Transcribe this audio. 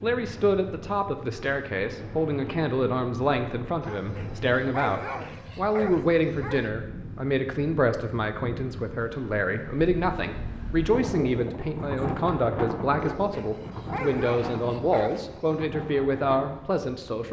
Larry stood at the top of the staircase, holding a candle at arm's length in front of him, staring about. While we were waiting for dinner, I made a clean breast of my acquaintance with her to Larry, omitting nothing, rejoicing even to paint my own conduct as black as possible. Windows and on walls won't interfere with our pleasant social